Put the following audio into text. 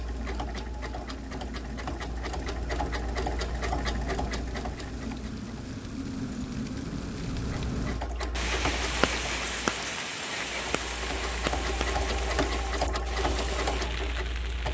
(no speech)